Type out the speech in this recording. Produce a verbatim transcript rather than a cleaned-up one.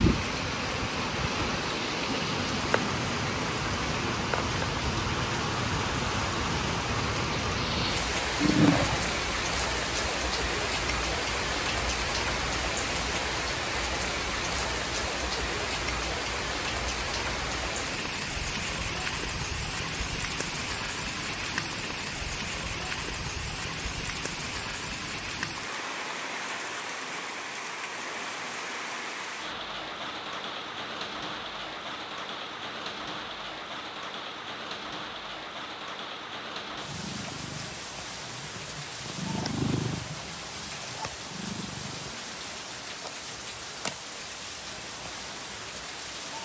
(no speech)